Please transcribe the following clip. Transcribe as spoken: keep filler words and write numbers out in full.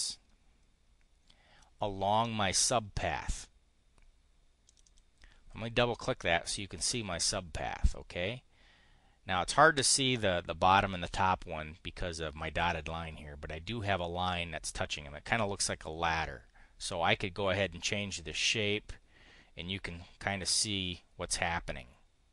along my subpath. I'm going to double click that so you can see my subpath, okay? Now it's hard to see the, the bottom and the top one because of my dotted line here, but I do have a line that's touching them. It kind of looks like a ladder. So I could go ahead and change the shape and you can kind of see what's happening.